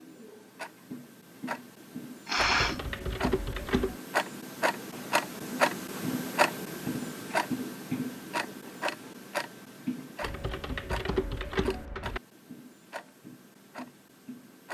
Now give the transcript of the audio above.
(no speech)